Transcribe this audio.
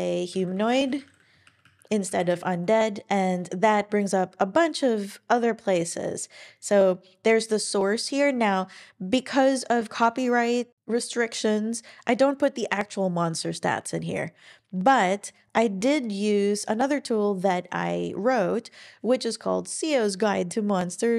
a humanoid instead of undead, and that brings up a bunch of other places. So there's the source here. Now, because of copyright restrictions, I don't put the actual monster stats in here, but I did use another tool that I wrote, which is called CEO's Guide to Monsters